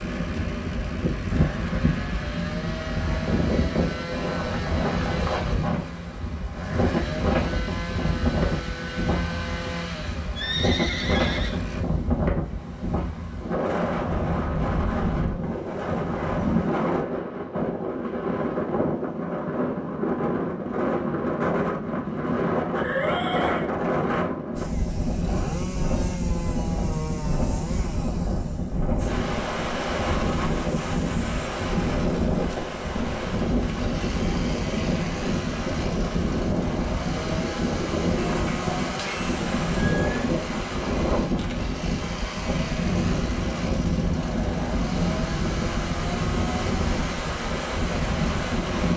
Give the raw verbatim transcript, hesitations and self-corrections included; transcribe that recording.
(no speech)